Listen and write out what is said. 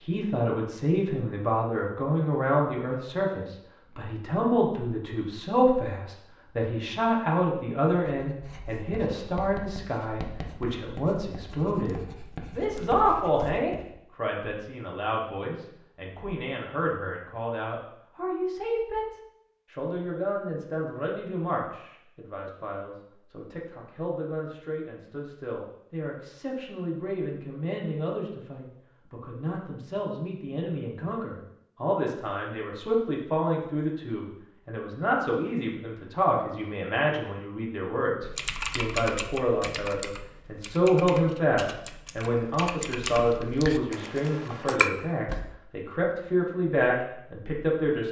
He thought it would save him the bother of going around the earth's surface, but he tumbled through the tube so fast that he shot out at the other end and hit a star in the sky, which at once exploded. "This is awful, Hank!" cried Betsy in a loud voice, and Queen Anne heard her and called out: "Are you safe, Betsy?" "Shoulder your gun and stand ready to march," advised Files. So Tik Tok held the gun straight and stood still. They are exceptionally brave in commanding others to fight, but could not themselves meet the enemy and conquer. All this time they were swiftly falling through the tube, and it was not so easy for them to talk as you may imagine when you read their words. He invited Porlock, however, and so held him fast, and when the officers saw that the mule was restrained from further attacks, they crept fearfully back and picked up their